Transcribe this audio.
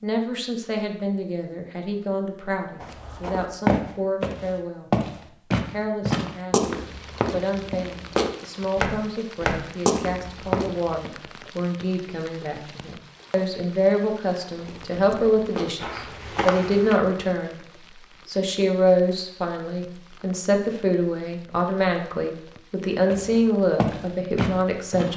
Never since they had been together had he gone to Prouty without some forced farewell. Carelessly happy, but unfailing, the small crumbs of bread he had cast upon the water were indeed coming back to him. His invariable custom to help her with the dishes, but he did not return, so she arose, finally, and set the food away, automatically, with the unseeing look of a hypnotic subject.